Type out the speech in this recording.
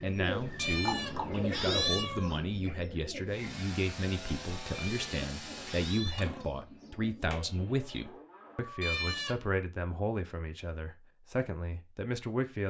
And now, too, when you've got a hold of the money you had yesterday, you gave many people to understand that you had bought 3,000 with you. Wickfield, which separated them wholly from each other. Secondly, that Mr. Wickfield